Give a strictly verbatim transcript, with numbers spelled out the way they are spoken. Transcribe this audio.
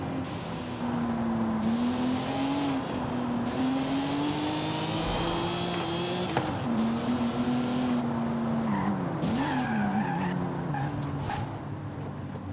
(no speech)